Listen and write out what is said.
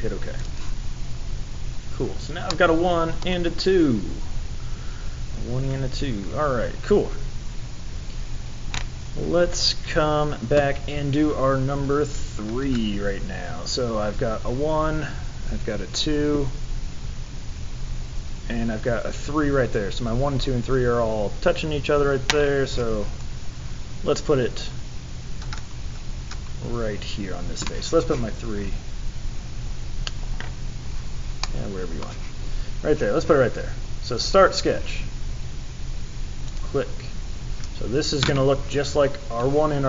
hit OK. Cool. So now I've got a 1 and a 2. A 1 and a 2. Alright, cool. Let's come back and do our number 3 right now. So I've got a 1, I've got a 2, and I've got a 3 right there. So my 1, 2, and 3 are all touching each other right there. So let's put it right here on this face. So let's put my 3, wherever you want. Right there. Let's put it right there. So start sketch. Click. So this is going to look just like our 1 and our